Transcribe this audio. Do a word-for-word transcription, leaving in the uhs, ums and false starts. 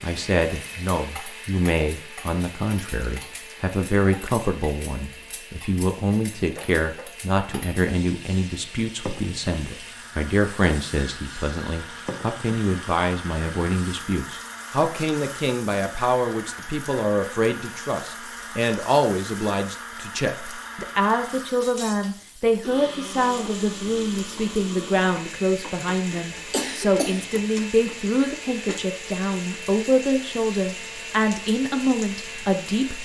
I said, no, you may, on the contrary, have a very comfortable one, if you will only take care not to enter into any disputes with the assembly. My dear friend, says he pleasantly, how can you advise my avoiding disputes? How came the king by a power which the people are afraid to trust, and always obliged to check? As the children ran, they heard the sound of the broom sweeping the ground close behind them. So instantly they threw the handkerchief down over their shoulder, and in a moment a deep